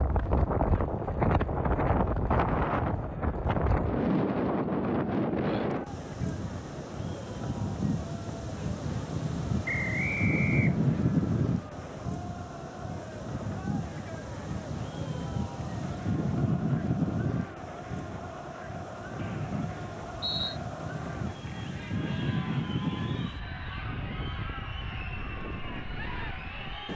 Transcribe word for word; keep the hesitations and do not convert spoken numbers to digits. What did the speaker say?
Ouais.